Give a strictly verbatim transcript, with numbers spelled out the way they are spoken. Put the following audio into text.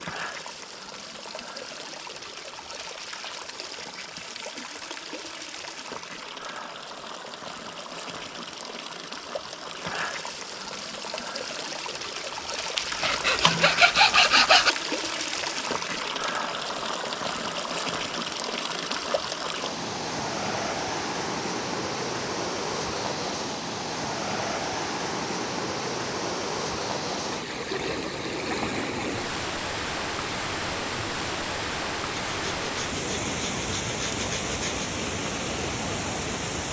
(no speech)